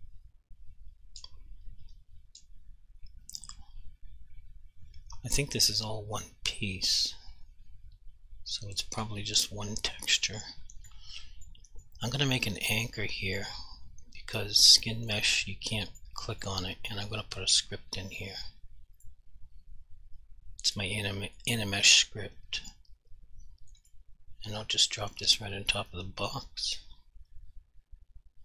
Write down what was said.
I think this is all one piece, so it's probably just one texture. I'm going to make an anchor here because skin mesh, you can't click on it, and I'm going to put a script in here. It's my Animesh script, and I'll just drop this right on top of the box.